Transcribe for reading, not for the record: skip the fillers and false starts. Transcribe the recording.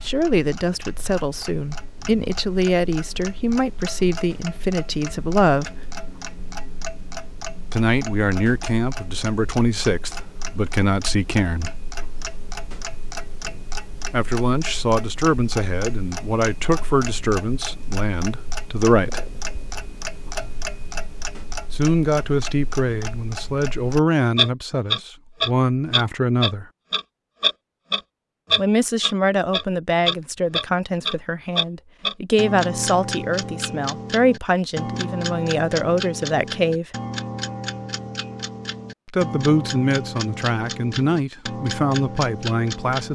Surely the dust would settle soon. In Italy at Easter, he might perceive the infinities of love. Tonight we are near camp, December 26th, but cannot see cairn. After lunch, saw a disturbance ahead, and what I took for a disturbance, land, to the right. Soon got to a steep grade when the sledge overran and upset us, one after another. When Mrs. Shimerda opened the bag and stirred the contents with her hand, it gave out a salty, earthy smell, very pungent even among the other odors of that cave. Picked up the boots and mitts on the track, and tonight we found the pipe lying placid